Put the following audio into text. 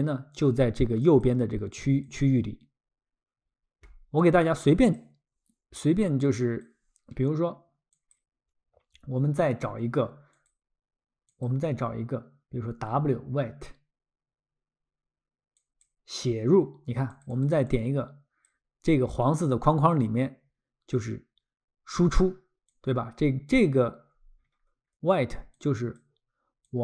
呢就在这个右边的这个区域里。我给大家随便就是比如说我们再找一个比如说 wet 写入，你看我们再点一个这个黄色的框框里面就是输出，对吧？这个 white 就是